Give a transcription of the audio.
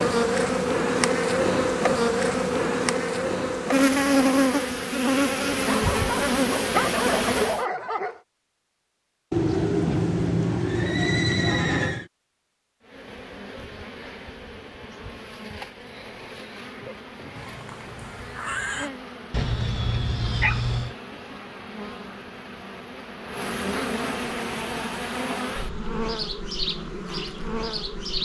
(no speech)